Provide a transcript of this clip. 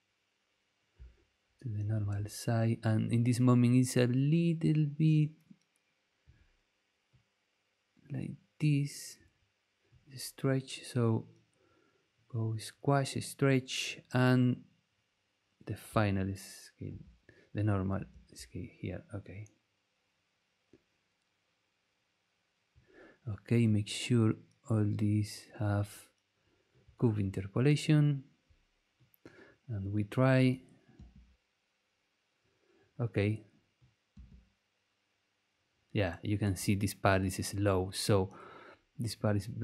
to the normal side, and in this moment it's a little bit like this, stretch, so go squash, stretch, and the final scale, the normal scale here. Okay, make sure all these have curve interpolation, and we try. Okay, yeah, you can see this part is slow, so this part is